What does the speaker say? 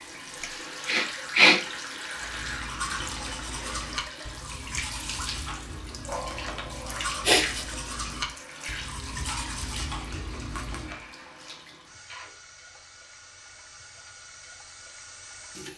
(no speech)